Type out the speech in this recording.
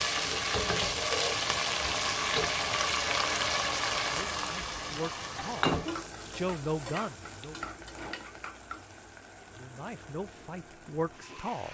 Nice work. Oh, Joe, no gun. No knife. No fight works tall.